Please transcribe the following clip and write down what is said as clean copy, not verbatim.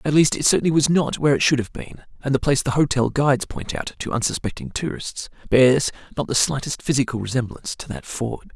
At least it certainly was not where it should have been, and the place the hotel guides point out to unsuspecting tourists bears not the slightest physical resemblance to that ford.